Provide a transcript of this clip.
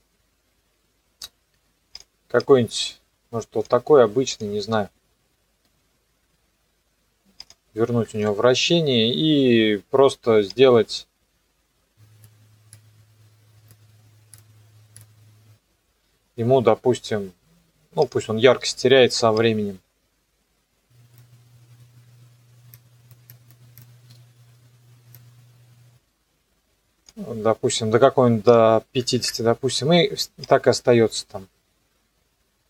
Какой-нибудь, может, вот такой обычный, не знаю. Вернуть у него вращение и просто сделать ему, допустим, ну пусть он яркость теряет со временем. Допустим, до какой-нибудь, до 50, допустим, и так и остается там.